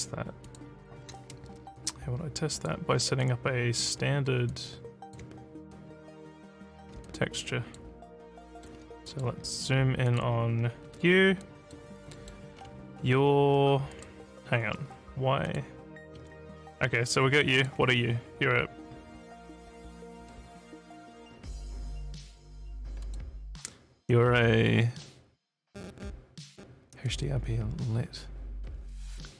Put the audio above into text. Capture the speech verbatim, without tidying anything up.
that. How would I test that? By setting up a standard texture. So let's zoom in on you. You're... hang on. Why? Okay, so we got you. What are you? You're a... You're a... H D R P lit.